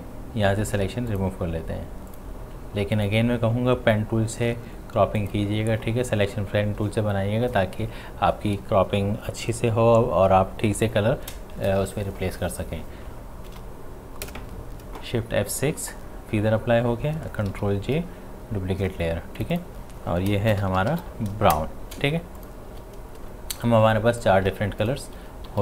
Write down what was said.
यहाँ से selection remove कर लेते हैं। लेकिन अगेन मैं कहूँगा पेन टूल से क्रॉपिंग कीजिएगा, ठीक है, सिलेक्शन पेन टूल से बनाइएगा ताकि आपकी क्रॉपिंग अच्छी से हो और आप ठीक से कलर उसमें रिप्लेस कर सकें। शिफ्ट F6 फीदर अप्लाई हो गया, कंट्रोल J डुप्लीकेट लेयर, ठीक है, और ये है हमारा ब्राउन, ठीक है। हम हमारे पास 4 डिफरेंट कलर्स